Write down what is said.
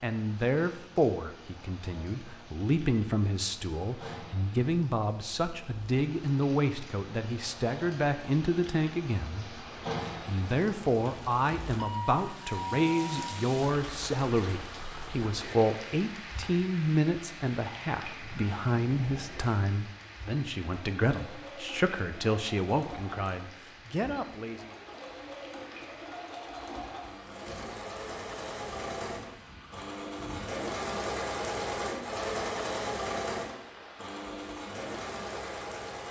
And therefore," he continued, leaping from his stool, and giving Bob such a dig in the waistcoat that he staggered back into the tank again, "and therefore I am about to raise your salary." He was full 18 minutes and a half behind his time. Then she went to Gretel, shook her till she awoke, and cried, "Get up, lazy!"